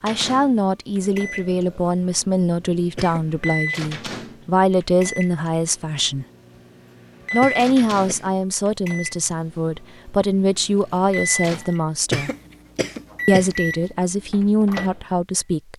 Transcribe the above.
"I shall not easily prevail upon Miss Milner to leave town," replied he, "while it is in the highest fashion. Nor any house, I am certain, Mr. Sandford, but in which you are yourself the master." He hesitated, as if he knew not how to speak.